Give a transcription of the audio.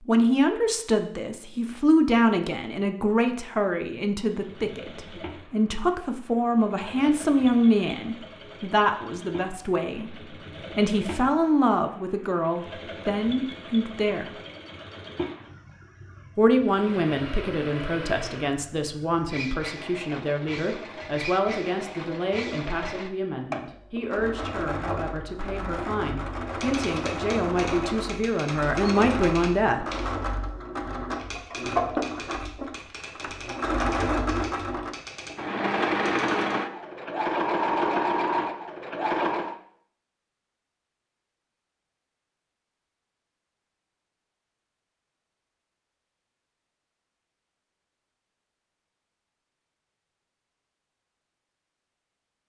When he understood this, he flew down again in a great hurry into the thicket, and took the form of a handsome young man. That was the best way. And he fell in love with the girl then and there. 41 women picketed in protest against this wanton persecution of their leader, as well as against the delay in passing the amendment. He urged her, however, to pay her fine, hinting that jail might be too severe on her and might bring on death.